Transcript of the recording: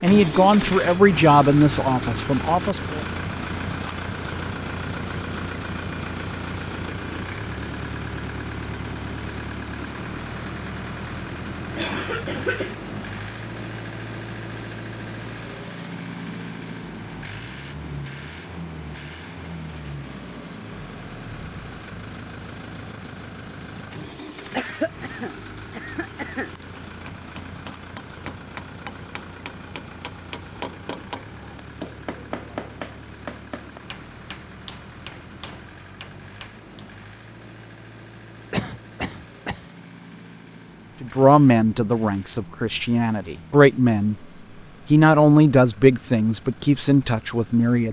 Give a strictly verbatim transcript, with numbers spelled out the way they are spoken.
And he had gone through every job in this office, from office boy. to draw men to the ranks of Christianity. Great men. He not only does big things, but keeps in touch with myriad